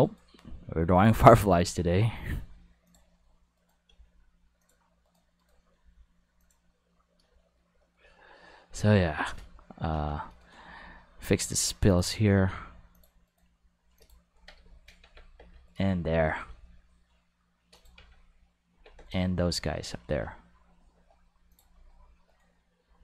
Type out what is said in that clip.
Oh, we're drawing fireflies today. So yeah, fix the spills here and there, and those guys up there.